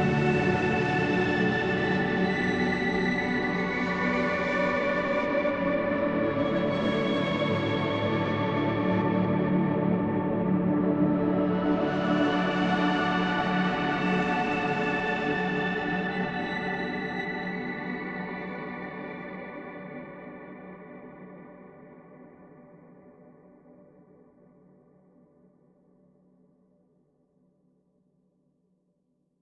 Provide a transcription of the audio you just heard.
(no speech)